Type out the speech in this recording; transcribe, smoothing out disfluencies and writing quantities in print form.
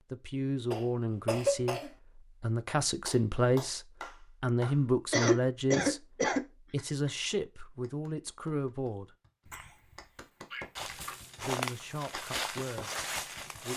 The pews are worn and greasy, and the cassocks in place, and the hymn books on the ledges. It is a ship with all its crew aboard. Then the sharp cut word,